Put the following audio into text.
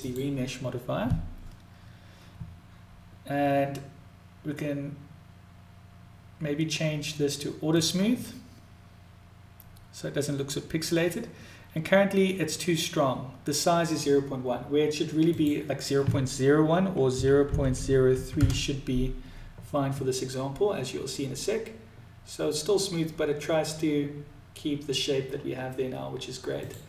CV mesh modifier, and we can maybe change this to auto smooth so it doesn't look so pixelated. And currently it's too strong. The size is 0.1, where it should really be like 0.01 or 0.03 should be fine for this example, as you'll see in a sec. So it's still smooth, but it tries to keep the shape that we have there now, which is great.